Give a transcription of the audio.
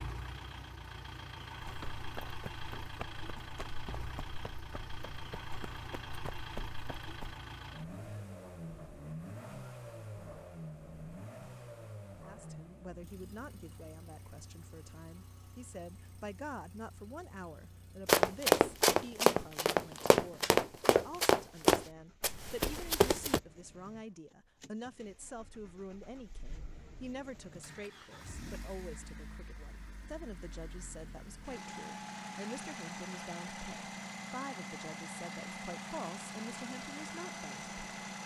Asked him whether he would not give way on that question for a time. He said, by God, not for 1 hour, that upon this he and the Parliament went to war. But also to understand that even in pursuit of this wrong idea, enough in itself to have ruined any king, he never took a straight course, but always took a crooked one. 7 of the judges said that was quite true, and Mr. Hampden was bound to pay. 5 of the judges said that was quite false, and Mr. Hampden was not bound to pay.